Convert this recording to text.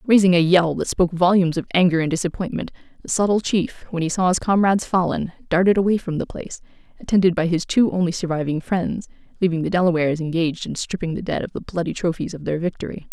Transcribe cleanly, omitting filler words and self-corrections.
Raising a yell that spoke volumes of anger and disappointment, the subtle chief, when he saw his comrades fallen, darted away from the place, attended by his 2 only surviving friends, leaving the Delawares engaged in stripping the dead of the bloody trophies of their victory.